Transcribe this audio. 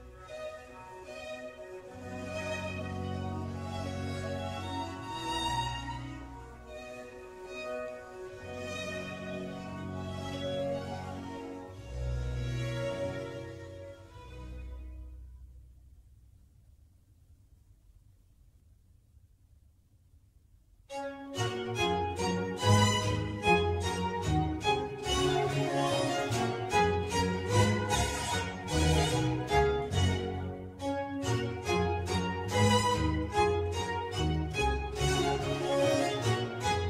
(no speech)